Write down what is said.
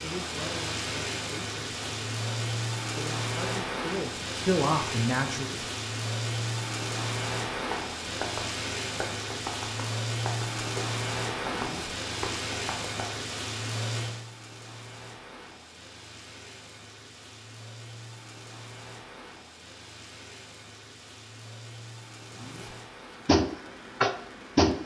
Fill off naturally.